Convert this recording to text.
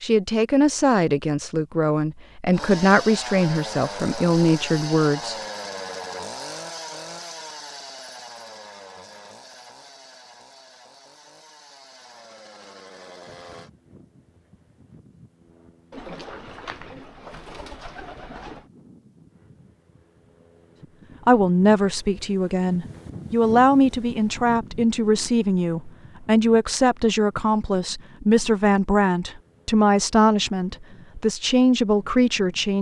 She had taken a side against Luke Rowan and could not restrain herself from ill-natured words. I will never speak to you again. You allow me to be entrapped into receiving you, and you accept as your accomplice Mr. Van Brandt. To my astonishment, this changeable creature changed